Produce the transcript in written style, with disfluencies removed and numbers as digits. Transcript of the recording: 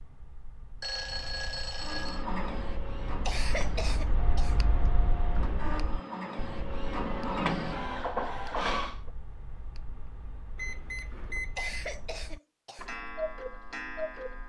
(no speech)